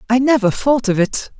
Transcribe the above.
I never thought of it.